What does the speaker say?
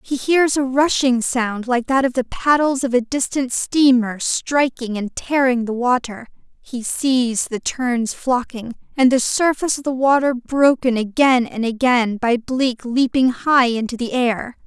he hears a rushing sound like that of the paddles of a distant steamer striking and tearing the water. He sees the terns flocking, and the surface of the water broken again and again by bleak leaping high into the air.